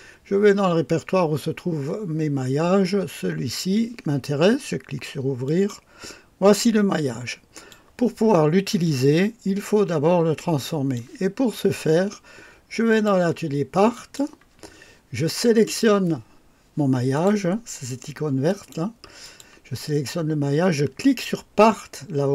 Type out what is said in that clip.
Je vais dans le répertoire où se trouvent mes maillages. Celui-ci m'intéresse, je clique sur ouvrir. Voici le maillage. Pour pouvoir l'utiliser, il faut d'abord le transformer. Et pour ce faire, je vais dans l'atelier Part, je sélectionne mon maillage, c'est cette icône verte, je sélectionne le maillage, je clique sur Part là-haut.